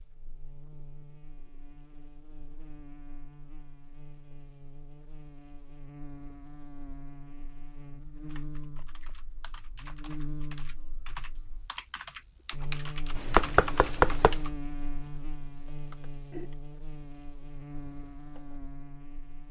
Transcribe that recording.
(no speech)